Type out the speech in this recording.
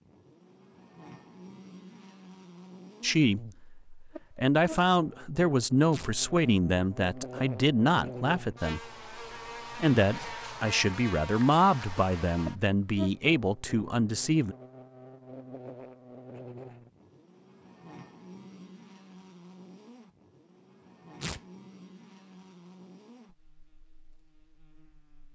And I found there was no persuading them that I did not laugh at them, and that I should be rather mobbed by them than be able to undeceive them.